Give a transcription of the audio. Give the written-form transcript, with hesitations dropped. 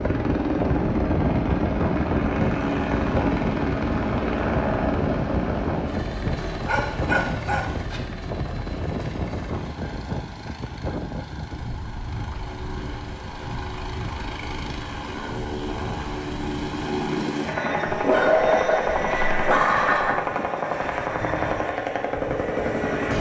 (no speech)